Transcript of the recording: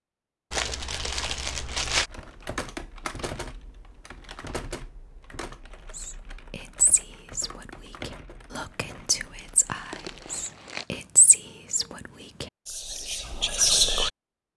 It sees what we can. Look into its eyes. It sees what we can.